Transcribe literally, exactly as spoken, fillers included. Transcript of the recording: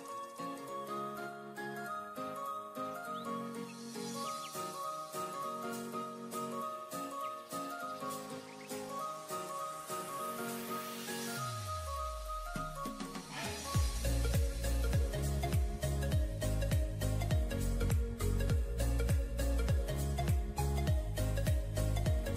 (no speech)